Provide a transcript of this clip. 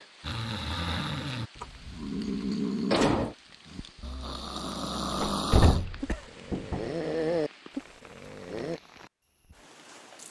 (no speech)